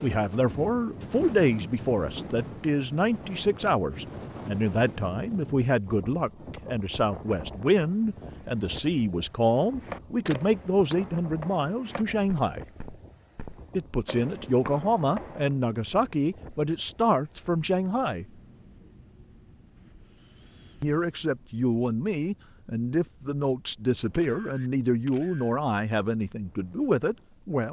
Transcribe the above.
We have, therefore, 4 days before us, that is 96 hours, and in that time, if we had good luck and a southwest wind, and the sea was calm, we could make those 800 miles to Shanghai. It puts in at Yokohama and Nagasaki, but it starts from Shanghai. Here except you and me, and if the notes disappear and neither you nor I have anything to do with it, well,